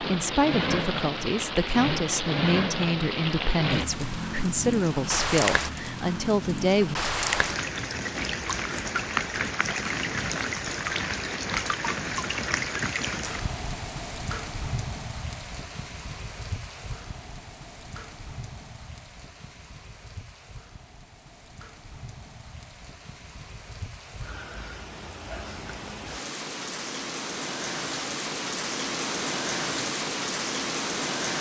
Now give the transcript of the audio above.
In spite of difficulties, the Countess had maintained her independence with considerable skill until the day